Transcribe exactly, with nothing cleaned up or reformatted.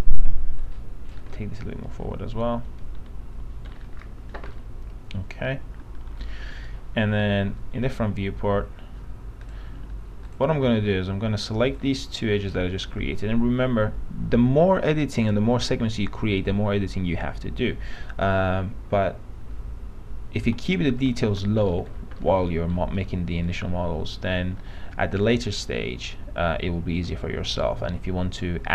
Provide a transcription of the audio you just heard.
Take this a bit more forward as well. Okay. And then in the front viewport, what I'm going to do is I'm going to select these two edges that I just created, and remember, the more editing and the more segments you create, the more editing you have to do. Um, but if you keep the details low while you're making the initial models, then at the later stage uh, it will be easier for yourself. And if you want to